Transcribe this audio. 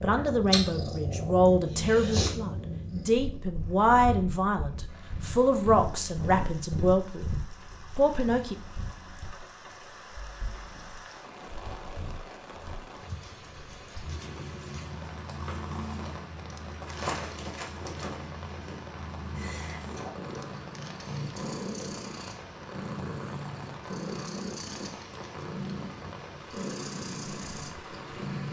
But under the Rainbow Bridge rolled a terrible flood, deep and wide and violent, full of rocks and rapids and whirlpool. Poor Pinocchio.